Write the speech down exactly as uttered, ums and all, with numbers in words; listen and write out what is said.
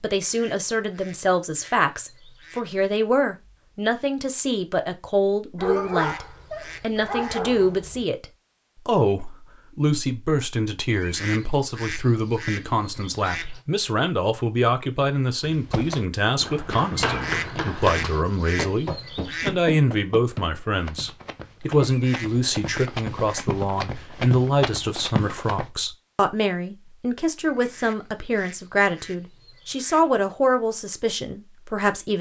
but they soon asserted themselves as facts, for here they were, nothing to see but a cold blue light, and nothing to do but see it. "Oh!" Lucy burst into tears and impulsively threw the book into Constance's lap. "Miss Randolph will be occupied in the same pleasing task with Conniston," replied Durham lazily, "and I envy both my friends." It was indeed Lucy tripping across the lawn in the lightest of summer frocks, thought Mary, and kissed her with some appearance of gratitude. She saw what a horrible suspicion, perhaps even